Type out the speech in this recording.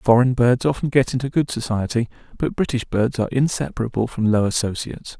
Foreign birds often get into good society, but British birds are inseparable from low associates.